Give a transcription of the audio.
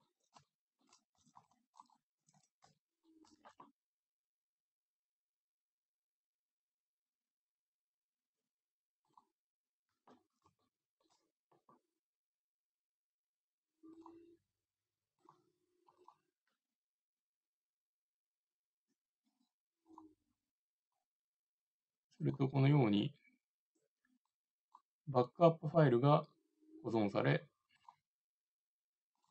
するとこのようにバックアップファイルが保存され、